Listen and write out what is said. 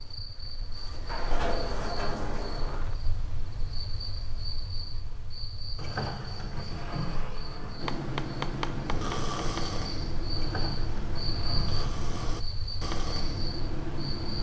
(no speech)